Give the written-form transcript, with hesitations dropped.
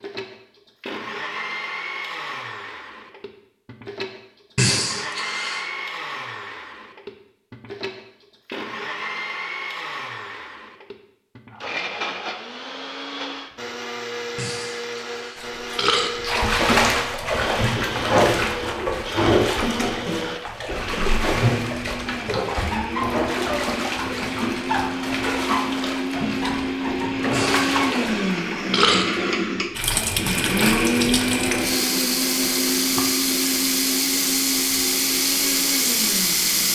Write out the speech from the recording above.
(no speech)